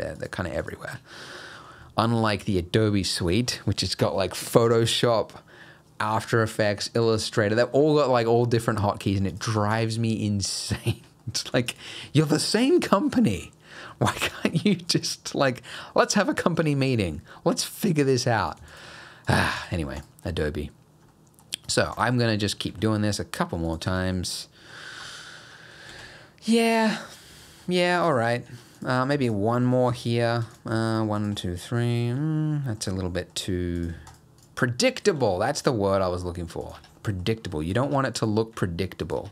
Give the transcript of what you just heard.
They're kind of everywhere. Unlike the Adobe suite, which has got like Photoshop, After Effects, Illustrator, they've all got like all different hotkeys, and it drives me insane. It's like, you're the same company. Why can't you just like, let's have a company meeting. Let's figure this out. Anyway, Adobe. So I'm going to just keep doing this a couple more times. Yeah, all right. Maybe one more here. 1, 2, 3. That's a little bit too predictable. That's the word I was looking for. Predictable. You don't want it to look predictable.